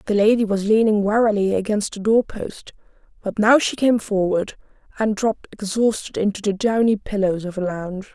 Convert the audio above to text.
The lady was leaning wearily against the doorpost, but now she came forward and dropped exhausted into the downy pillows of a lounge.